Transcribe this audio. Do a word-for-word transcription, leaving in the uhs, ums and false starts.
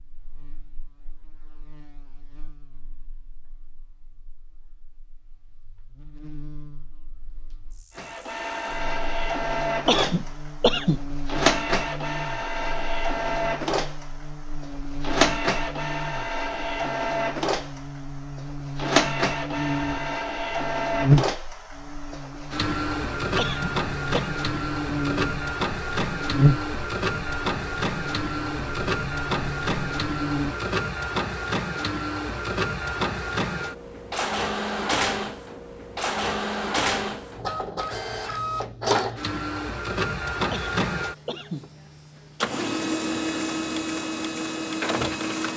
(no speech)